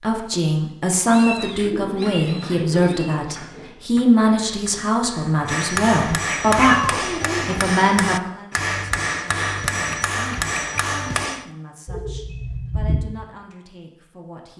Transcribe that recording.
Of Jing, a son of the Duke of Wei, he observed that he managed his household matters well. Baba, if a man have him as such, but I do not undertake for what he